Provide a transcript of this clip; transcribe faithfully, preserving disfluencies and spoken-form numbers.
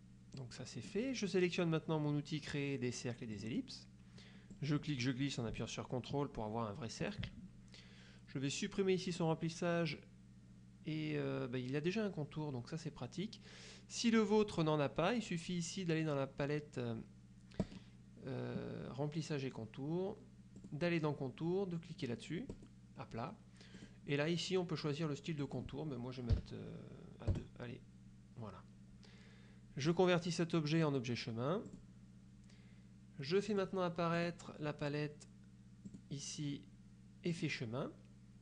Donc ça c'est fait. Je sélectionne maintenant mon outil créer des cercles et des ellipses. Je clique, je glisse en appuyant sur contrôle pour avoir un vrai cercle. Je vais supprimer ici son remplissage et euh, bah, il a déjà un contour, donc ça c'est pratique. Si le vôtre n'en a pas, il suffit ici d'aller dans la palette euh, euh, remplissage et contour, d'aller dans contour, de cliquer là-dessus, à plat. Et là ici on peut choisir le style de contour, mais moi je vais mettre euh, à deux. Allez, voilà. Je convertis cet objet en objet chemin. Je fais maintenant apparaître la palette ici effet chemin.